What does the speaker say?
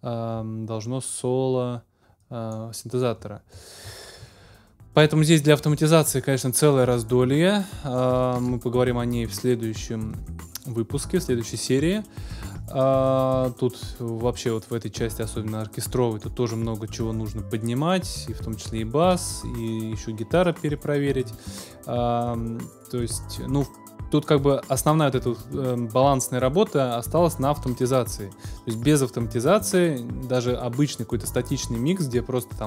должно соло синтезатора. Поэтому здесь для автоматизации, конечно, целое раздолье. Мы поговорим о ней в следующем выпуске, в следующей серии. Тут вообще вот в этой части, особенно оркестровой, тут тоже много чего нужно поднимать, и в том числе и бас, и еще гитара перепроверить. То есть, ну, тут как бы основная вот эта балансная работа осталась на автоматизации. То есть без автоматизации даже обычный какой-то статичный микс, где просто там